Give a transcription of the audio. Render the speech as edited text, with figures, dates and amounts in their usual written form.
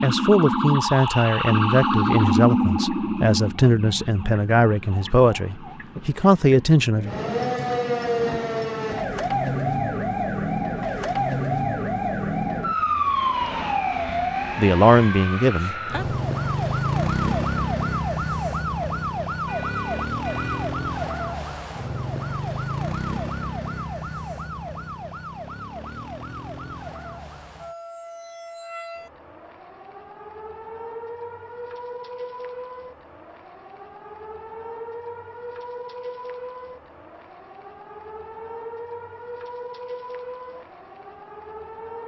as full of keen satire and invective in his eloquence as of tenderness and panegyric in his poetry. He caught the attention of the alarm being given.